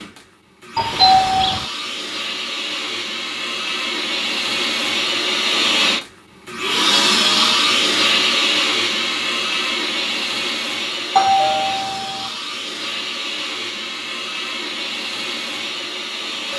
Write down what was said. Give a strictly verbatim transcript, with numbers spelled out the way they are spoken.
(no speech)